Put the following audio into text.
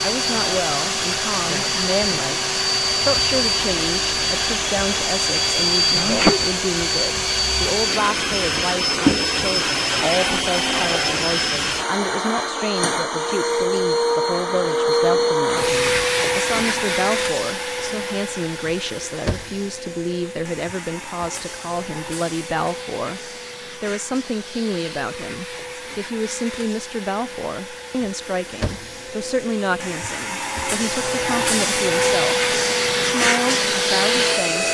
I was not well, and Tom, man-like, felt sure to change. A trip down to Essex and meet people would do me good. The old rascal, his wife, and his children all possessed parrots and voices, and it was not strange that the Duke believed the whole village was welcoming him. I saw Mr. Balfour, so handsome and gracious that I refused to believe there had ever been cause to call him Bloody Balfour. There was something kingly about him, yet he was simply Mr. Balfour, and striking, though certainly not handsome, but he took the compliment to himself, smiled, bowed his thanks,